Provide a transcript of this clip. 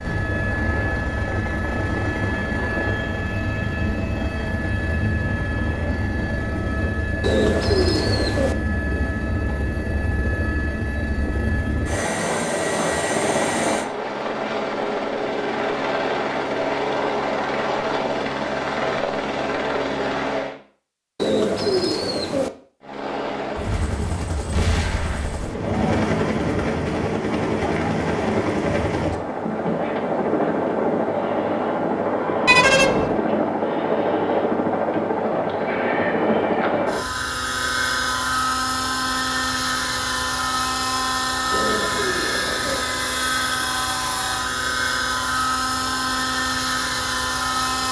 (no speech)